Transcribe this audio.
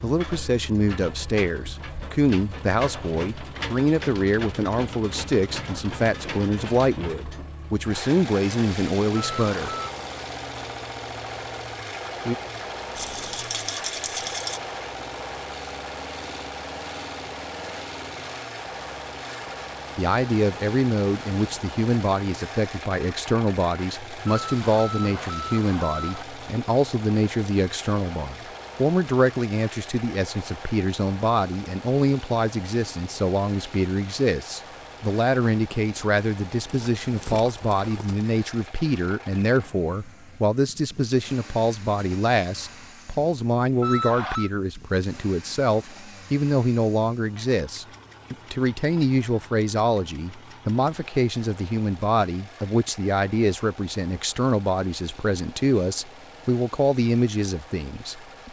The little procession moved upstairs, Cooney, the houseboy, bringing up the rear with an armful of sticks and some fat splinters of lightwood, which were soon blazing with an oily sputter. The idea of every mode in which the human body is affected by external bodies must involve the nature of the human body and also the nature of the external body. Former directly answers to the essence of Peter's own body and only implies existence so long as Peter exists. The latter indicates rather the disposition of Paul's body than the nature of Peter, and therefore, while this disposition of Paul's body lasts, Paul's mind will regard Peter as present to itself, even though he no longer exists. To retain the usual phraseology, the modifications of the human body, of which the ideas represent external bodies as present to us, we will call the images of things.